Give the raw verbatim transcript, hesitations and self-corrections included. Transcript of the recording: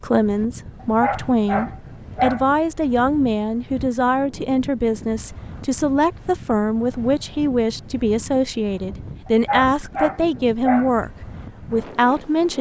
Clemens, Mark Twain, advised a young man who desired to enter business to select the firm with which he wished to be associated, then ask that they give him work, without mentioning